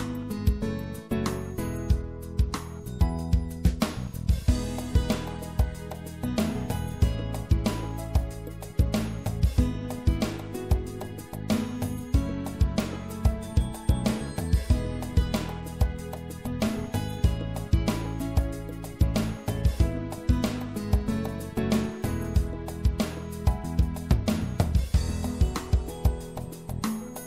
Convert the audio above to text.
(no speech)